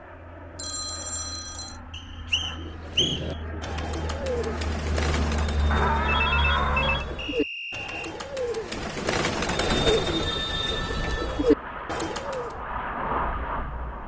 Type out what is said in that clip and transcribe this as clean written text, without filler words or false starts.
(no speech)